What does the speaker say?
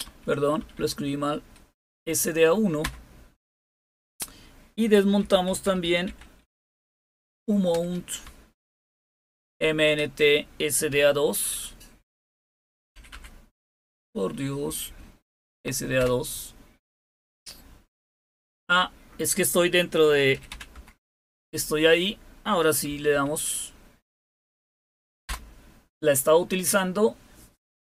perdón, lo escribí mal, SDA1, y desmontamos también umount MNT SDA2, por Dios, SDA2. Ah, es que estoy dentro de, estoy ahí. Ahora sí le damos, la estaba utilizando